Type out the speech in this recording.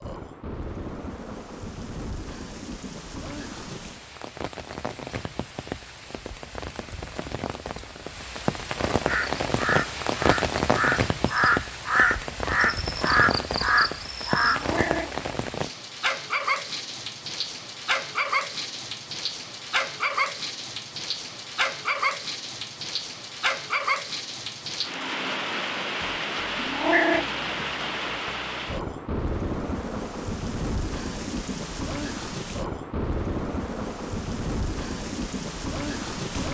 (no speech)